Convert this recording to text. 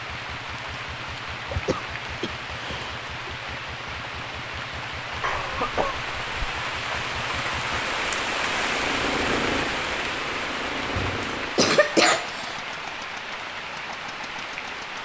(no speech)